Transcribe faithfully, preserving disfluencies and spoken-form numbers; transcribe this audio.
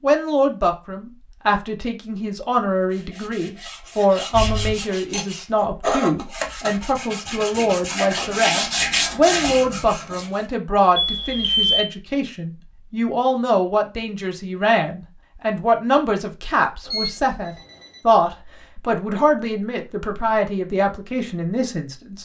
When Lord Buckram, after taking his honorary degree (for Alma Mater is a Snob too, and truckles to a lord like the rest), when Lord Buckram went abroad to finish his education, you all know what dangers he ran, and what numbers of caps were set at thought, but would hardly admit the propriety of the application in this instance.